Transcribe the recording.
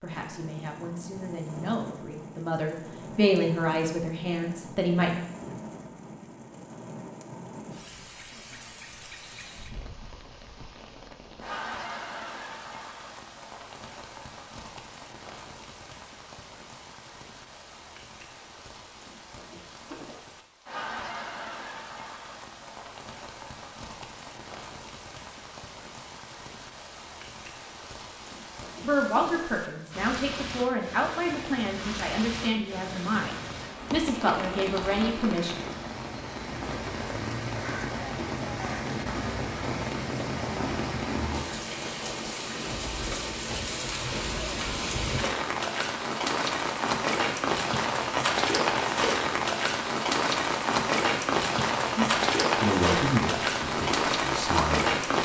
Perhaps you may have one sooner than you know, breathed the mother, veiling her eyes with her hands, that he might. Walter Perkins, now take the floor and outline the plans which I understand he has in mind. Mrs. Butler gave her ready permission. You're welcome, Miss Smiled.